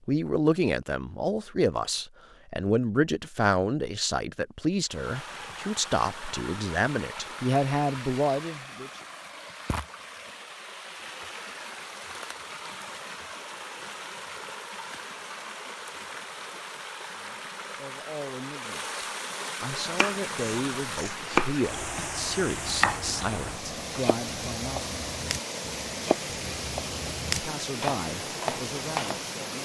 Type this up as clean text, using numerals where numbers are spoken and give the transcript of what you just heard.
We were looking at them, all three of us, and when Bridget found a sight that pleased her, she would stop to examine it. He had blood, which... I saw that they were both clear, serious, and silent. God, passerby was a rabbit.